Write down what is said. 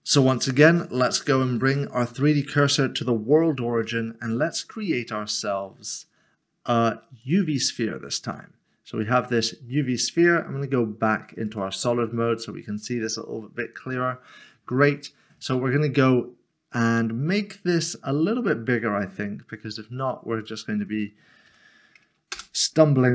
So once again, let's go and bring our 3D cursor to the world origin and let's create ourselves a UV sphere this time. So we have this UV sphere. I'm going to go back into our solid mode so we can see this a little bit clearer. Great. So we're going to go and make this a little bit bigger, I think, because if not, we're just going to be stumbling